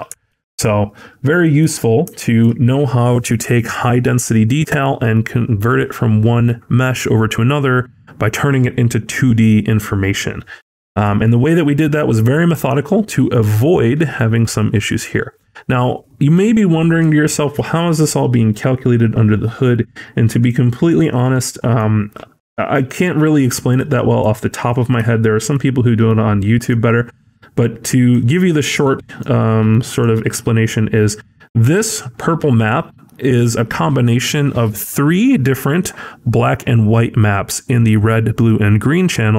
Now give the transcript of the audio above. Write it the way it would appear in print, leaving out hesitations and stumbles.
So very useful to know how to take high density detail and convert it from one mesh over to another by turning it into 2D information. And the way that we did that was very methodical to avoid having some issues here. Now, you may be wondering to yourself, well, how is this all being calculated under the hood? And to be completely honest, I can't really explain it that well off the top of my head. There are some people who do it on YouTube better. But to give you the short sort of explanation is this purple map is a combination of 3 different black and white maps in the red, blue, and green channel.